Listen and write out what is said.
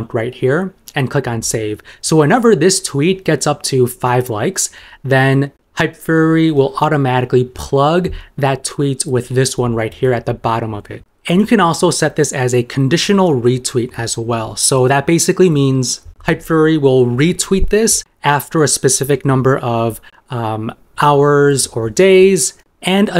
right here and click on save. So whenever this tweet gets up to 5 likes, then Hypefury will automatically plug that tweet with this one right here at the bottom of it. And you can also set this as a conditional retweet as well. So that basically means Hypefury will retweet this after a specific number of hours or days, and